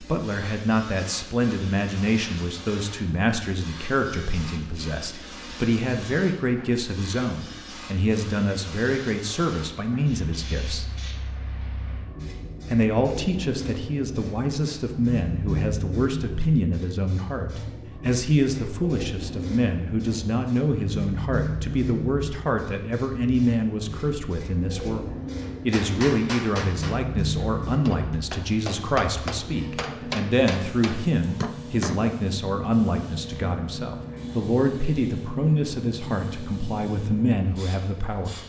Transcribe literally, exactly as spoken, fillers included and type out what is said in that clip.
Butler had not that splendid imagination which those two masters in character painting possessed, but he had very great gifts of his own, and he has done us very great service by means of his gifts. And they all teach us that he is the wisest of men who has the worst opinion of his own heart, as he is the foolishest of men who does not know his own heart to be the worst heart that ever any man was cursed with in this world. It is really either of his likeness or unlikeness to Jesus Christ we speak, and then through him his likeness or unlikeness to God himself. The Lord pity the proneness of his heart to comply with the men who have the power.